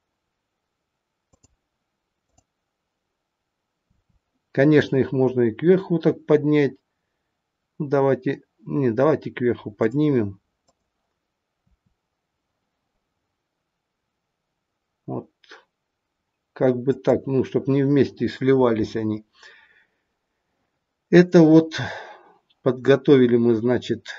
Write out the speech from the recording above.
Конечно, их можно и кверху так поднять. Давайте кверху поднимем. Вот. Как бы так, ну, чтобы не вместе сливались они. Это вот подготовили мы, значит,